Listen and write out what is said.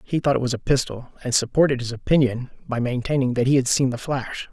He thought it was a pistol and supported his opinion by maintaining that he had seen the flash.